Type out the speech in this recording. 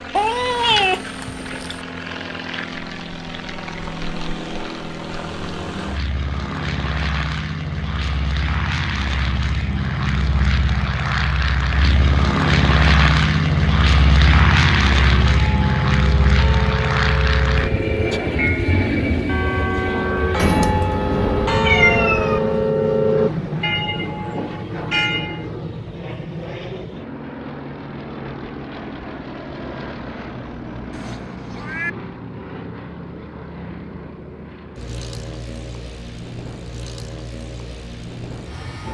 (no speech)